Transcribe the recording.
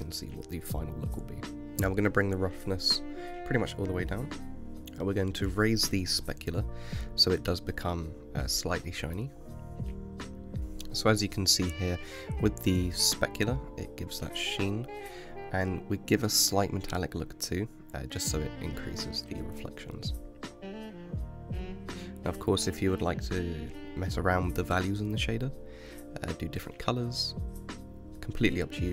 and see what the final look will be. Now we're going to bring the roughness pretty much all the way down. We're going to raise the specular so it does become slightly shiny. So as you can see here, with the specular, it gives that sheen, and we give a slight metallic look too, just so it increases the reflections. Now of course, if you would like to mess around with the values in the shader, do different colours, completely up to you.